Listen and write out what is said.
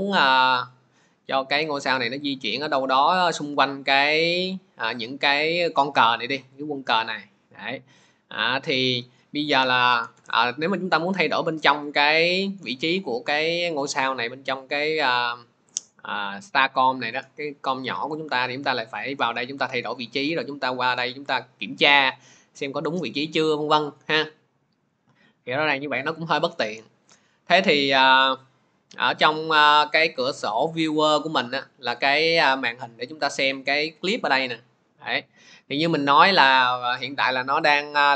cho cái ngôi sao này nó di chuyển ở đâu đó xung quanh những cái con cờ này đi, cái quân cờ này. Đấy. Thì bây giờ là nếu mà chúng ta muốn thay đổi bên trong cái vị trí của cái ngôi sao này, bên trong cái star com này đó, cái com nhỏ của chúng ta, thì chúng ta lại phải vào đây chúng ta thay đổi vị trí, rồi chúng ta qua đây chúng ta kiểm tra xem có đúng vị trí chưa, vân vân ha. Thì rõ ràng như vậy nó cũng hơi bất tiện. Thế thì ở trong cái cửa sổ viewer của mình á, là cái màn hình để chúng ta xem cái clip ở đây nè. Đấy. Thì như mình nói là hiện tại là nó đang